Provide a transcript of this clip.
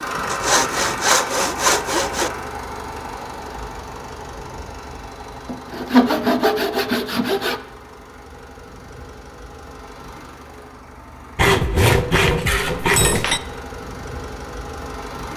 (no speech)